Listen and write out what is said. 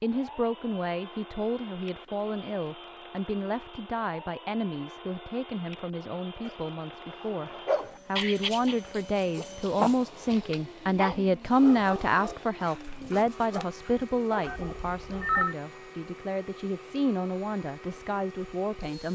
In his broken way, he told how he had fallen ill and been left to die by enemies who had taken him from his own people months before, how he had wandered for days till almost sinking, and that he had come now to ask for help, led by the hospitable light in the parsonage window. He declared that she had seen Onawandah disguised with war paint